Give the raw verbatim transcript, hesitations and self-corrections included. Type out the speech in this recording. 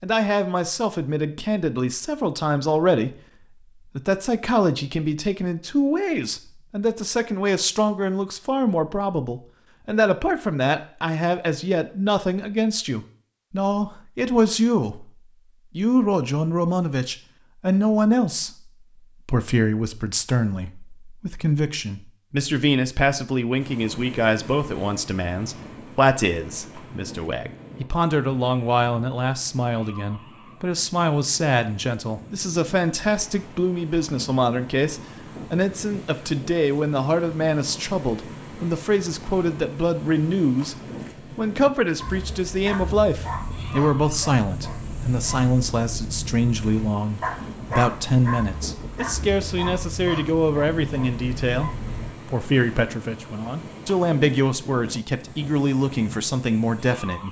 And I have myself admitted candidly several times already that that psychology can be taken in two ways, and that the second way is stronger and looks far more probable, and that apart from that I have as yet nothing against you. No, it was you. You, Rodion Romanovitch, and no one else," Porfiry whispered sternly, with conviction. Mister Venus, passively winking his weak eyes both at once, demands, "What is, Mister Wegg?" He pondered a long while and at last smiled again, but his smile was sad and gentle. "This is a fantastic, gloomy business, O modern case, an incident of today when the heart of man is troubled, when the phrase is quoted that blood renews, when comfort is preached as the aim of life." They were both silent, and the silence lasted strangely long, about ten minutes. "It's scarcely necessary to go over everything in detail," Porfiry Petrovitch went on. Still ambiguous words, he kept eagerly looking for something more definite and